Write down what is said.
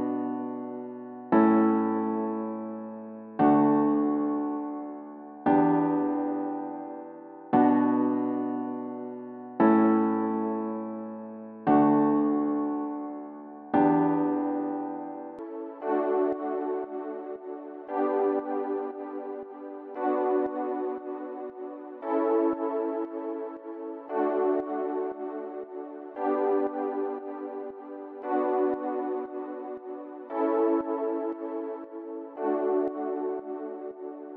(no speech)